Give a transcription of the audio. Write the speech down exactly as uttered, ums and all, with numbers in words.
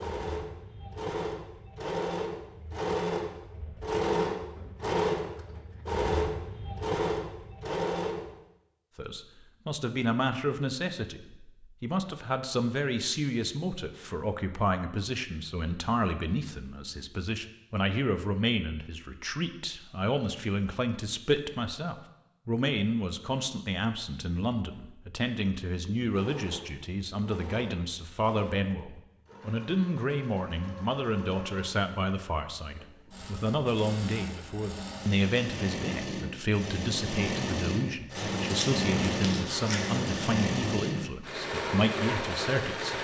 must have been a matter of necessity. He must have had some very serious motive for occupying a position so entirely beneath him as his position. When I hear of Romayne and his retreat, I almost feel inclined to spit myself. Romayne was constantly absent in London, attending to his new religious duties under the guidance of Father Benwell. On a dim grey morning, mother and daughter sat by the fireside, with another long day before them. In the event of his death had failed to dissipate the delusion which associated him with some undefined evil influence that might yet assert itself.